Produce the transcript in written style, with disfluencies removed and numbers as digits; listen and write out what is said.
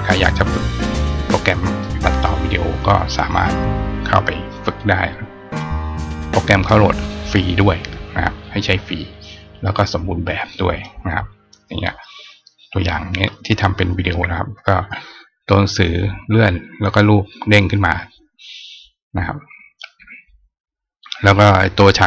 ใครอยากจะฝึกโปรแกรมตัดต่อวิดีโอก็สามารถเข้าไปฝึกได้โปรแกรมเขาโหลดฟรีด้วยนะครับให้ใช้ฟรีแล้วก็สมบูรณ์แบบด้วยนะครับอย่างเงี้ยตัวอย่างนี้ที่ทำเป็นวิดีโอนะครับก็ตัวหนังสือเลื่อนแล้วก็รูปเด้งขึ้นมานะครับแล้วก็ตัวฉ